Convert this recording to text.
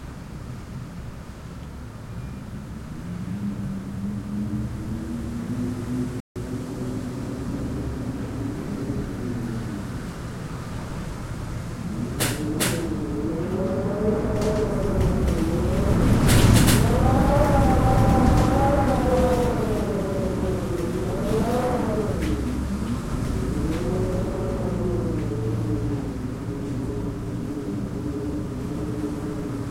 (no speech)